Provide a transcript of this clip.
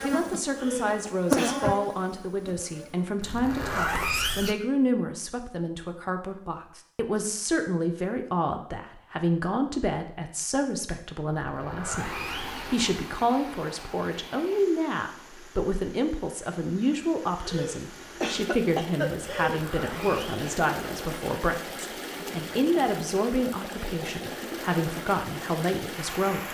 We let the circumcised roses fall onto the window seat, and from time to time, when they grew numerous, swept them into a cardboard box. It was certainly very odd that, having gone to bed at so respectable an hour last night, he should be calling for his porridge only now. But with an impulse of unusual optimism, she figured him as having been at work on his diaries before breakfast, and in that absorbing occupation, having forgotten how late it was growing.